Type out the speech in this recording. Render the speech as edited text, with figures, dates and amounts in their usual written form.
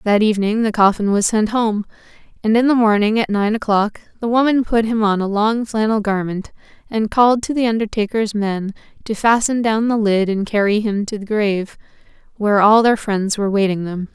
That evening the coffin was sent home, and in the morning at 9 o'clock the woman put him on a long flannel garment, and called to the undertaker's men to fasten down the lid and carry him to the grave, where all their friends were waiting them.